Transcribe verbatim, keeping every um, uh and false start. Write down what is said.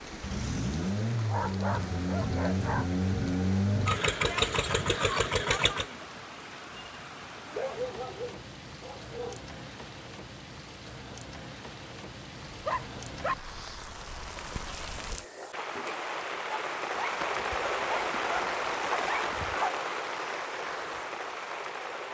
(no speech)